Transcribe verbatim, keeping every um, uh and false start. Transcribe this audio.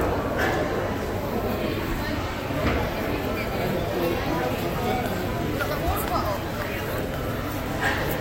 (no speech)